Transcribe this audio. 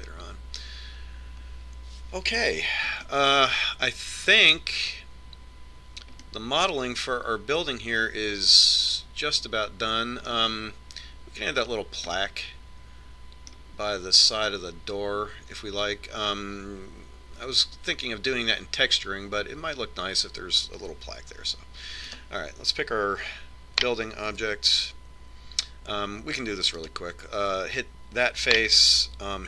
later on. Okay, I think the modeling for our building here is just about done. We can add that little plaque by the side of the door if we like. I was thinking of doing that in texturing, but it might look nice if there's a little plaque there. So, alright, let's pick our building object. We can do this really quick. Hit that face,